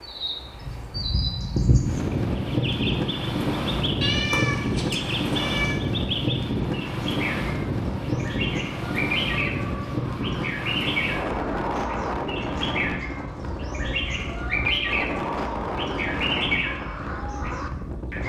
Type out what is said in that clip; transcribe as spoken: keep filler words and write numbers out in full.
(no speech)